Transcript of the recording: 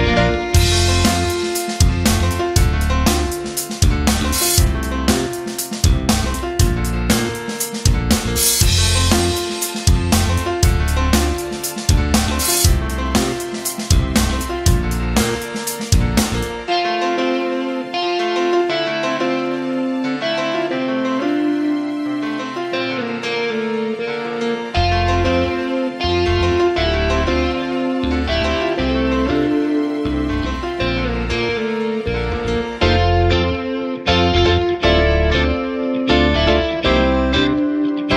(no speech)